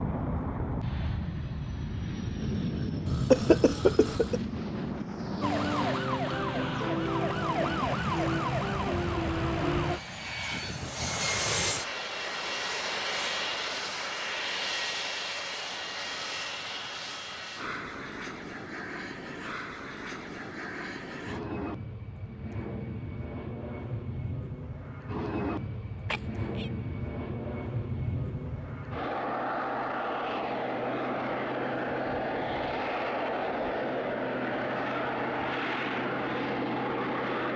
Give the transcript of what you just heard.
(no speech)